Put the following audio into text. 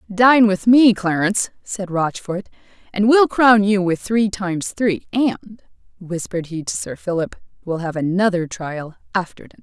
"Dine with me, Clarence," said Rochfort, "and we'll crown you with 3 times 3, and," whispered he to Sir Philip, "we'll have another trial after dinner."